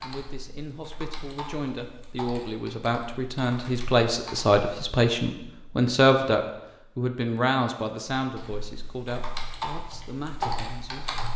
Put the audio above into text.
And with this inhospitable rejoinder, the orderly was about to return to his place at the side of his patient, when Servadac, who had been roused by the sound of voices, called out, "What's the matter, Benzo?"